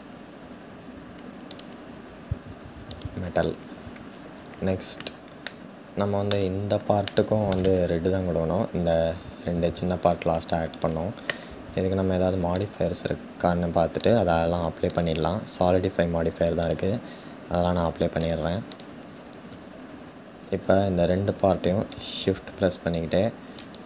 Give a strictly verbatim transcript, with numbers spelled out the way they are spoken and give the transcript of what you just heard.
Metal. Next நம்ம வந்து இந்த பார்ட்டுக்கும் வந்து ரெட்டு தான் கொடுக்கணும். இந்த ரெண்டு சின்ன பார்ட் லாஸ்ட்டாக ஆட் பண்ணோம். இதுக்கு நம்ம ஏதாவது மாடிஃபயர்ஸ் இருக்கான்னு பார்த்துட்டு அதெல்லாம் அப்ளை பண்ணிடலாம். சாலிடிஃபை மாடிஃபயர் தான் இருக்குது, அதெல்லாம் நான் அப்ளை பண்ணிடுறேன். இப்போ இந்த ரெண்டு பார்ட்டையும் ஷிஃப்ட் ப்ரெஸ் பண்ணிக்கிட்டே